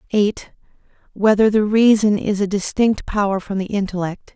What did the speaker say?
8. Whether the reason is a distinct power from the intellect.